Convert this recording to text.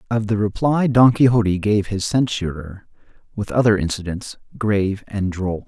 Of the reply Don Quixote gave his censurer, with other incidents, grave and droll.